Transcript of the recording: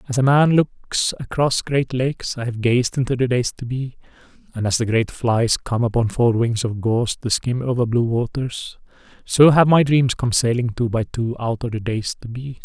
As a man looks across great lakes, I have gazed into the days to be, and as the great flies come upon 4 wings of ghost to skim over blue waters, so have my dreams come sailing 2 by 2 out of the days to be.